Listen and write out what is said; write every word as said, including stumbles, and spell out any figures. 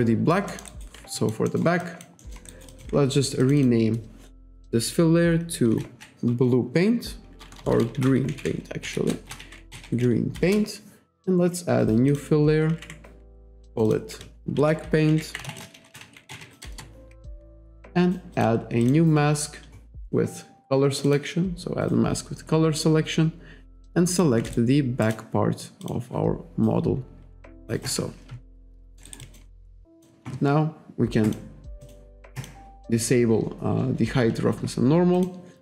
the black. So for the back, let's just rename this fill layer to blue paint, or green paint actually, green paint. And let's add a new fill layer, call it black paint, and add a new mask with color selection. So add a mask with color selection and select the back part of our model like so. Now we can disable uh, the height, roughness and normal.